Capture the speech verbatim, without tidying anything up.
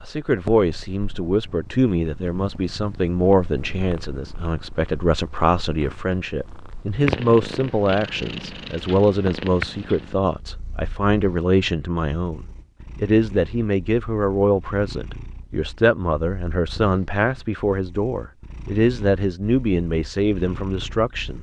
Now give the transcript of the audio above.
A secret voice seems to whisper to me that there must be something more than chance in this unexpected reciprocity of friendship. In his most simple actions, as well as in his most secret thoughts, I find a relation to my own. It is that he may give her a royal present. Your stepmother and her son pass before his door. It is that his Nubian may save them from destruction.